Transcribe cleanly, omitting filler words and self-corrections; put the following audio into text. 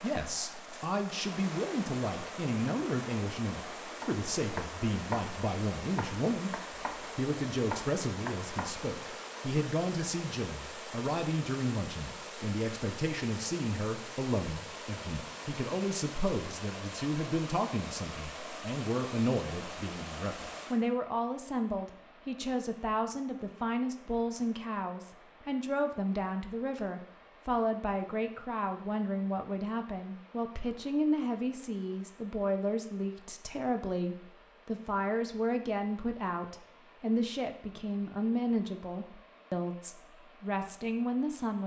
Yes, I should be willing to like any number of Englishmen for the sake of being liked by one Englishwoman. He looked at Joe expressively as he spoke. He had gone to see Jill, arriving during luncheon, in the expectation of seeing her alone again. He could only suppose that the two had been talking of something, and were annoyed at being interrupted. When they were all assembled, he chose 1,000 of the finest bulls and cows, and drove them down to the river, followed by a great crowd wondering what would happen. While pitching in the heavy seas, the boilers leaked terribly. The fires were again put out, and the ship became unmanageable. Resting when the sun